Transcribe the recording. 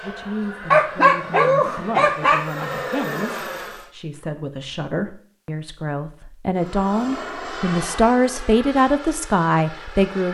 which means that Chloe Brown's luck will be on her hands, she said with a shudder. Years growth, and at dawn, when the stars faded out of the sky, they grew